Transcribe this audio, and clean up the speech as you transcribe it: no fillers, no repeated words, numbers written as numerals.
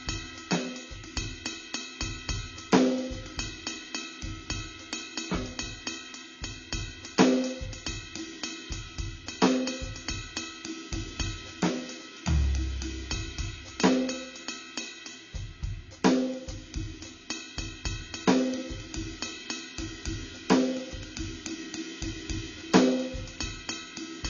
(no speech)